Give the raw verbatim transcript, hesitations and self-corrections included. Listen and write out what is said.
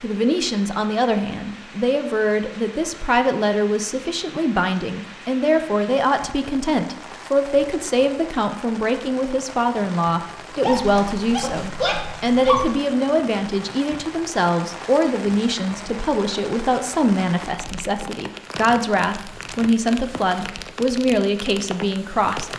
For the Venetians, on the other hand, they averred that this private letter was sufficiently binding, and therefore they ought to be content, for if they could save the Count from breaking with his father-in-law, it was well to do so, and that it could be of no advantage either to themselves or the Venetians to publish it without some manifest necessity. God's wrath, when he sent the flood, was merely a case of being crossed